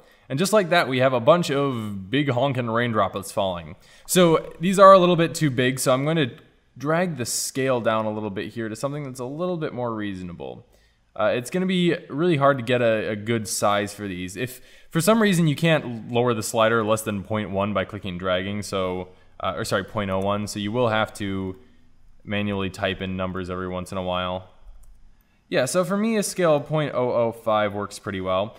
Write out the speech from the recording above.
And just like that, we have a bunch of big honking rain droplets falling. So these are a little bit too big, so I'm going to drag the scale down a little bit here to something that's a little bit more reasonable. It's going to be really hard to get a good size for these. If for some reason you can't lower the slider less than 0.1 by clicking and dragging, so, or sorry, 0.01, so you will have to manually type in numbers every once in a while. Yeah, so for me a scale of 0.005 works pretty well.